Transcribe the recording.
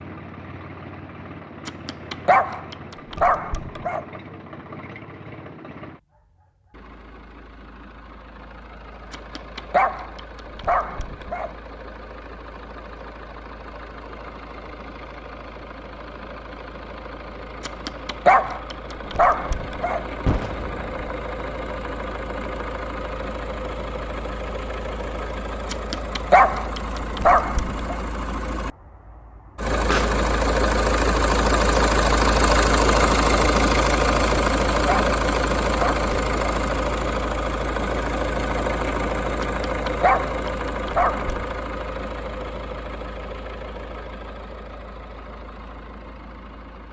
(no speech)